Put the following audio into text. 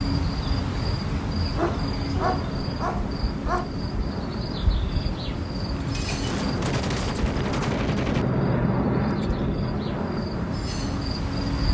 (no speech)